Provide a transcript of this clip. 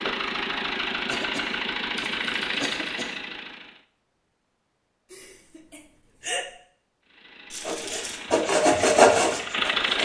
(no speech)